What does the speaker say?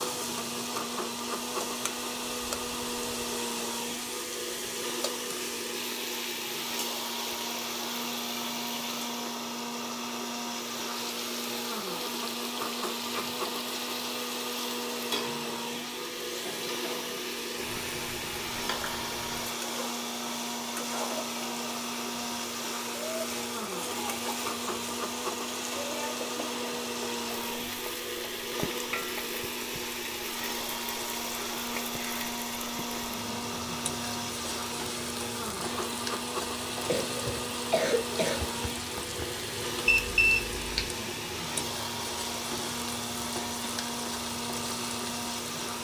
(no speech)